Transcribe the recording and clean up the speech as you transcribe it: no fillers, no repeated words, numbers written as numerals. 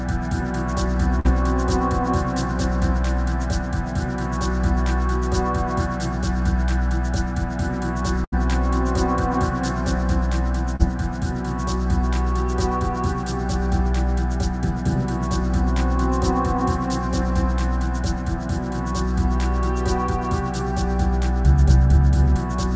(no speech)